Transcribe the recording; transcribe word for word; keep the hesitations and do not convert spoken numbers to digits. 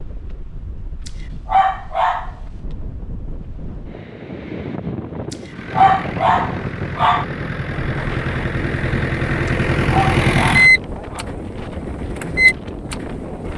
(no speech)